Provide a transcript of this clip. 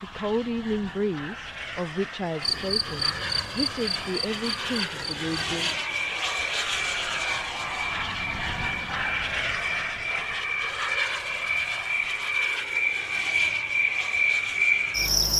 The cold evening breeze, of which I have spoken, whistled through every chink of the rude roof.